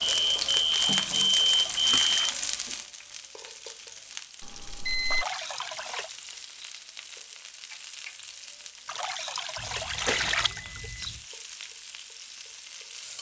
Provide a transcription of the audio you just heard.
(no speech)